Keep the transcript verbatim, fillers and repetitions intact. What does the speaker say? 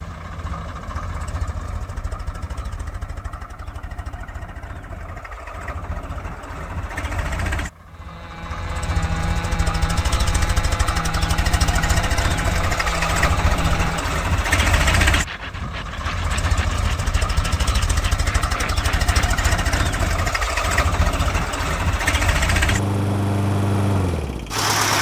(no speech)